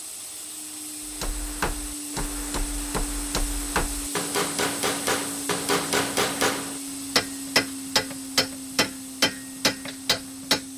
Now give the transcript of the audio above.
(no speech)